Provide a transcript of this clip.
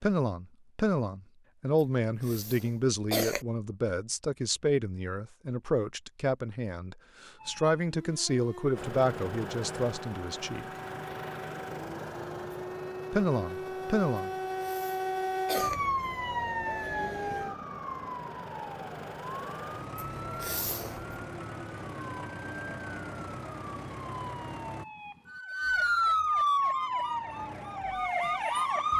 Penelon, Penelon. An old man who was digging busily at one of the beds stuck his spade in the earth and approached, cap in hand, striving to conceal a quid of tobacco he had just thrust into his cheek. Penelon, Penelon.